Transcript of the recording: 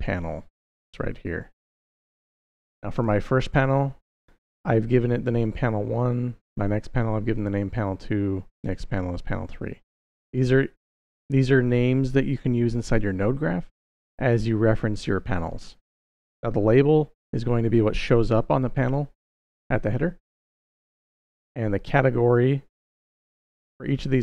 panel. It's right here. Now for my first panel, I've given it the name panel 1. My next panel, I've given the name panel 2. Next panel is panel 3. These are names that you can use inside your node graph as you reference your panels. Now the label is going to be what shows up on the panel at the header. And the category for each of these